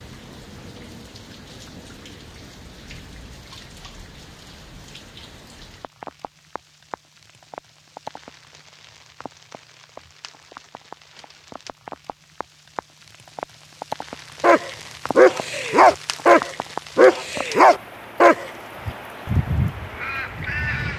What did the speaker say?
(no speech)